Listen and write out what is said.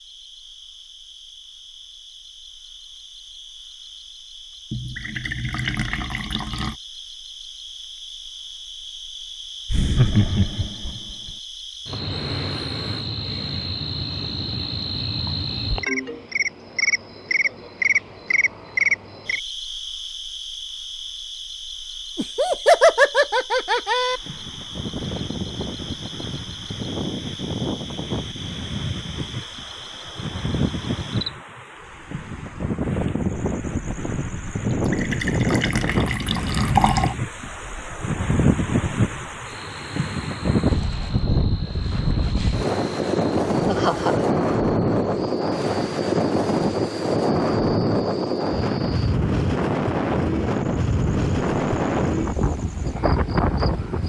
(no speech)